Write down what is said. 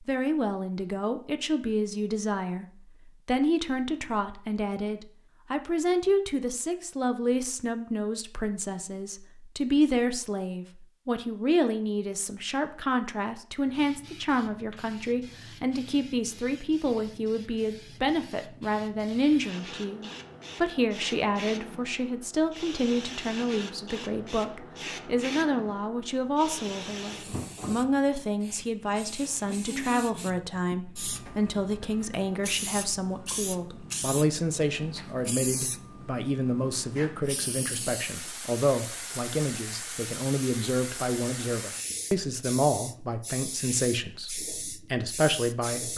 "Very well, Indigo, it shall be as you desire." Then he turned to Trot and added, "I present you to the 6 lovely snub-nosed princesses, to be their slave. What you really need is some sharp contrast to enhance the charm of your country, and to keep these 3 people with you would be a benefit rather than an injury to you. But here," she added, for she had still continued to turn the leaves of the great book, "is another law which you have also overlooked." Among other things, he advised his son to travel for a time, until the king's anger should have somewhat cooled. Bodily sensations are admitted by even the most severe critics of introspection, although, like images, they can only be observed by one observer. He places them all by faint sensations, and especially by